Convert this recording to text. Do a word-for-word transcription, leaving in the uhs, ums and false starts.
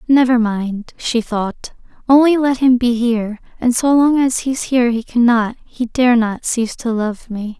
Never mind, she thought. Only let him be here, and so long as he's here he cannot, he dare not cease to love me.